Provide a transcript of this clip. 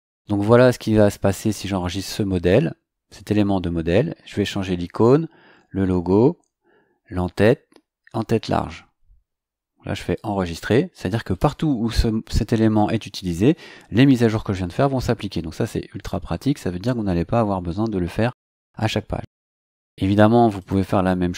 Donc voilà ce qui va se passer si j'enregistre ce modèle, cet élément de modèle. Je vais changer l'icône, le logo, l'entête, en tête large. Là je fais enregistrer, c'est-à-dire que partout où cet élément est utilisé, les mises à jour que je viens de faire vont s'appliquer. Donc ça c'est ultra pratique, ça veut dire que vous n'allez pas avoir besoin de le faire à chaque page. Évidemment, vous pouvez faire la même